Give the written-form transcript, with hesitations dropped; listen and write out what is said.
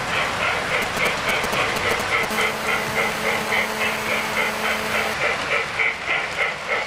(no speech)